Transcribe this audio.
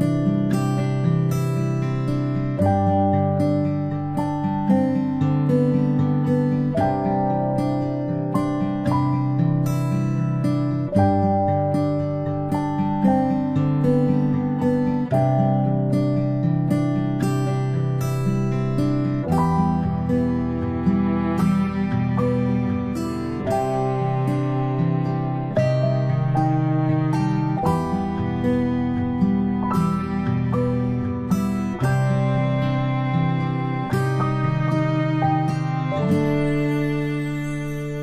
(no speech)